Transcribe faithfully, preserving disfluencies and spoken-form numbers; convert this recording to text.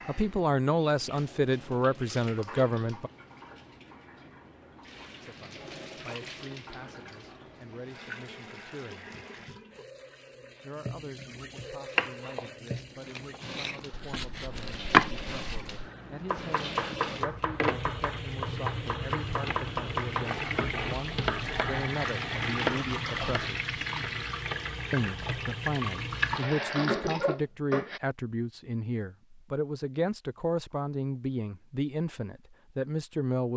Our people are no less unfitted for representative government by extreme passiveness and ready submission to tyranny. There are others in which it possibly might exist, but in which some other form of government would be preferable. At his heading, refuge and protection were sought from every part of the country against first one, then another of the immediate oppressors. The finite, in which these contradictory attributes inhere. But it was against a corresponding being, the Infinite, that Mister Mill was